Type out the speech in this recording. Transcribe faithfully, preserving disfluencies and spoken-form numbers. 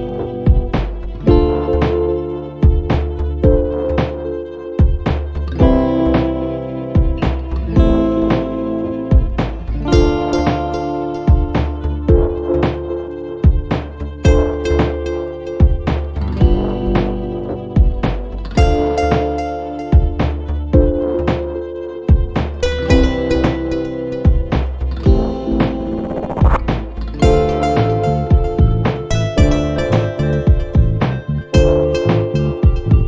(no speech)